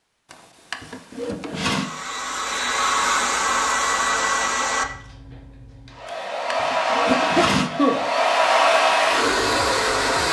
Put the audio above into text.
(no speech)